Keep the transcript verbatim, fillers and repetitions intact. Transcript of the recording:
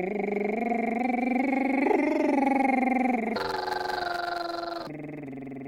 (no speech)